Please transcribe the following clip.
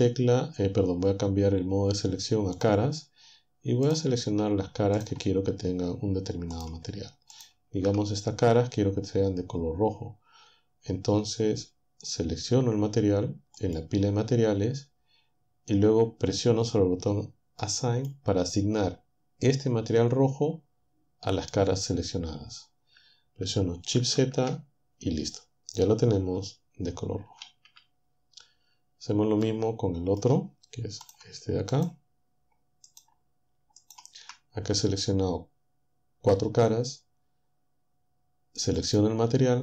voy a cambiar el modo de selección a caras y voy a seleccionar las caras que quiero que tengan un determinado material. Digamos, estas caras quiero que sean de color rojo. Entonces selecciono el material en la pila de materiales y luego presiono sobre el botón Assign para asignar este material rojo a las caras seleccionadas. Presiono Shift Z y listo. Ya lo tenemos de color rojo. Hacemos lo mismo con el otro, que es este de acá. Acá he seleccionado 4 caras. Selecciono el material